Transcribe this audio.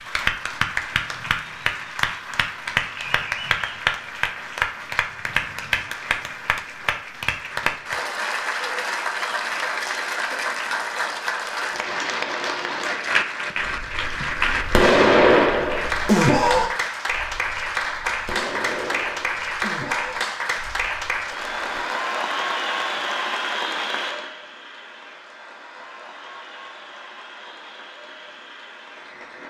(no speech)